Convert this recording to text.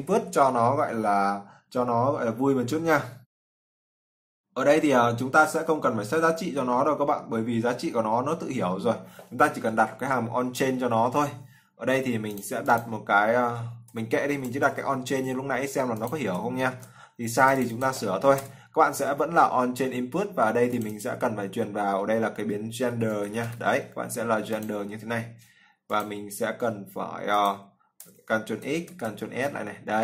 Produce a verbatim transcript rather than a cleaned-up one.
input cho nó gọi là cho nó gọi là vui một chút nha. Ở đây thì uh, chúng ta sẽ không cần phải set giá trị cho nó đâu các bạn, bởi vì giá trị của nó nó tự hiểu rồi. Chúng ta chỉ cần đặt cái hàm on chain cho nó thôi. Ở đây thì mình sẽ đặt một cái uh, mình kệ đi, mình chỉ đặt cái on chain như lúc nãy xem là nó có hiểu không nha. Thì sai thì chúng ta sửa thôi. Các bạn sẽ vẫn là on chain input, và ở đây thì mình sẽ cần phải truyền vào, đây là cái biến gender nha. Đấy, các bạn sẽ là gender như thế này. Và mình sẽ cần phải uh, Ctrl X, Ctrl S lại này. Đấy.